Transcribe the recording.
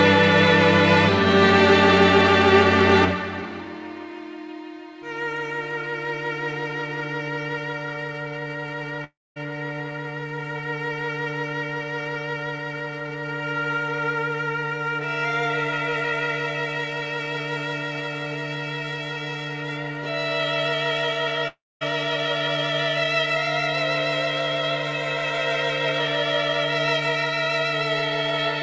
(no speech)